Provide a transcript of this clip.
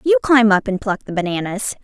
You climb up and pluck the bananas.